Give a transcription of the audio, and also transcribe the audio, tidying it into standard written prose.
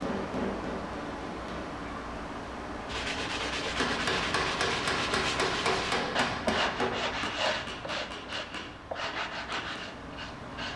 (no speech)